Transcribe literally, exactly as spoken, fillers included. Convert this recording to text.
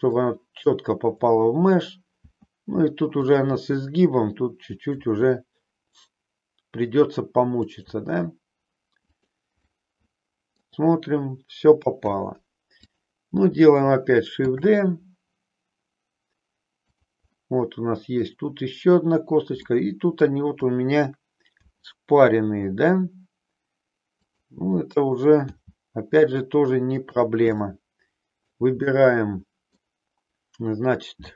чтобы она четко попала в меш. Ну и тут уже она с изгибом, тут чуть-чуть уже придется помучиться, да? Смотрим, все попало. Ну, делаем опять Shift-D. Вот у нас есть тут еще одна косточка. И тут они вот у меня спаренные, да? Ну, это уже, опять же, тоже не проблема. Выбираем, значит,